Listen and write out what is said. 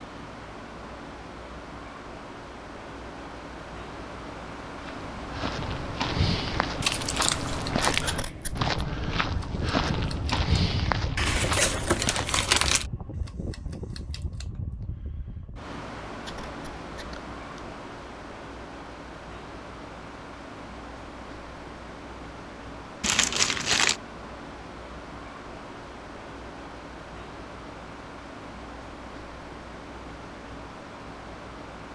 (no speech)